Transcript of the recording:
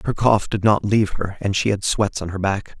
Her cough did not leave her, and she had sweats on her back.